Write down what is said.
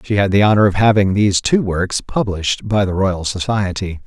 She had the honor of having these 2 works published by the Royal Society.